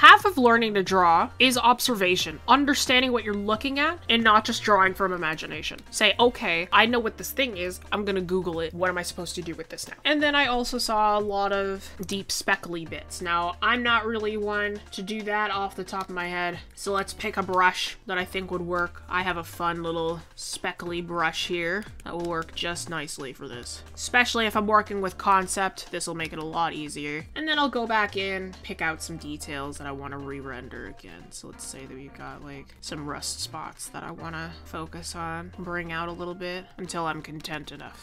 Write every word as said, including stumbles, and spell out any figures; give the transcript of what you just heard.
Half of learning to draw is observation, understanding what you're looking at and not just drawing from imagination. Say, okay, I know what this thing is. I'm gonna Google it. What am I supposed to do with this now? And then I also saw a lot of deep speckly bits. Now, I'm not really one to do that off the top of my head. So let's pick a brush that I think would work. I have a fun little speckly brush here that will work just nicely for this. Especially if I'm working with concept, this will make it a lot easier. And then I'll go back in, pick out some details that I want to re-render again. So let's say that we've got like some rust spots that I want to focus on, bring out a little bit until I'm content enough.